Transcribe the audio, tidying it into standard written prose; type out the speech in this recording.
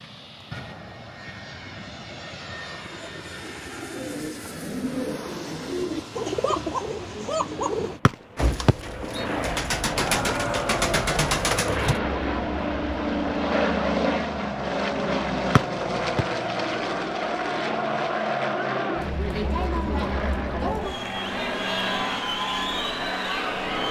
(no speech)